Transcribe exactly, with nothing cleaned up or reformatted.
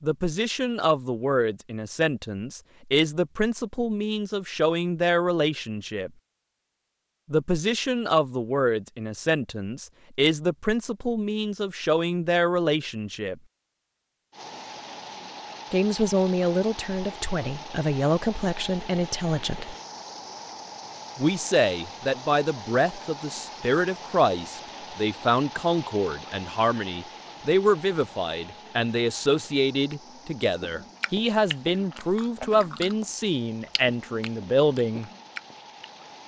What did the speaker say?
The position of the words in a sentence is the principal means of showing their relationship. The position of the words in a sentence is the principal means of showing their relationship. James was only a little turned of twenty, of a yellow complexion and intelligent. We say that by the breath of the Spirit of Christ, they found concord and harmony. They were vivified, and they associated together. He has been proved to have been seen entering the building.